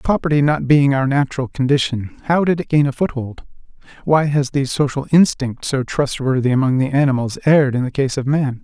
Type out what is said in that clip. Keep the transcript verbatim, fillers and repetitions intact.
Poverty not being our natural condition, how did it gain a foothold? Why has the social instinct so trustworthy among the animals erred in the case of man?